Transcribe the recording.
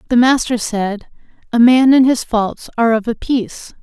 The master said, "A man and his faults are of a piece.